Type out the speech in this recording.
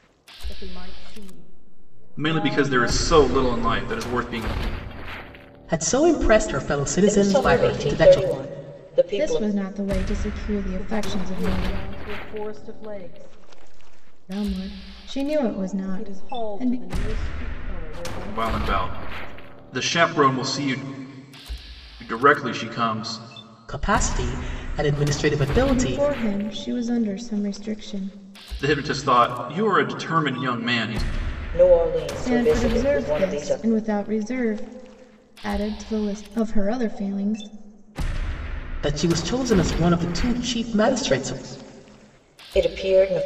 Mainly because there is so little in life that is worth being had so impressed her fellow citizens by her intellectual. This was not the way to secure the affections of men. Realmwood, she knew it was not. Well and well. The chaperone will see you directly she comes. Capacity and administrative ability. Before him, she was under some restriction. The hypnotist thought, you are a determined young man. Stanford observed this, and without reserve, added to the list of her other failings that she was chosen as one of the 2 chief magistrates. It appeared